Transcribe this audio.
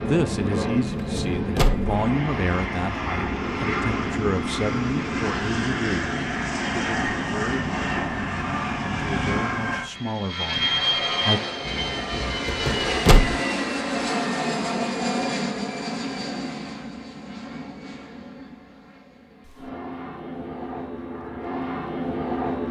This, it is easy to see that the volume of air at that height, at a temperature of 70 or 80 degrees, would very hot into a very much smaller volume.